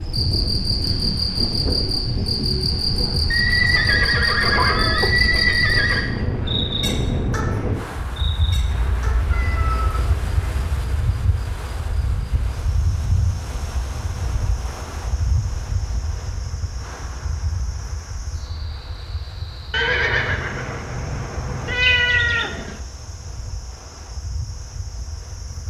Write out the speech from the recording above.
(no speech)